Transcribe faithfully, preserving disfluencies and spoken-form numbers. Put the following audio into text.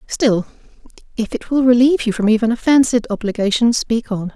Still, if it will relieve you from even a fancied obligation, speak on.